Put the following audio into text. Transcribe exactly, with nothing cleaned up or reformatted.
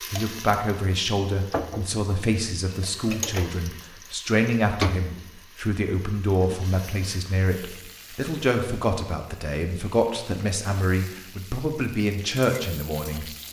He looked back over his shoulder and saw the faces of the school children straining after him through the open door from their places near it. Little Joe forgot about the day and forgot that Miss Amory would probably be in church in the morning.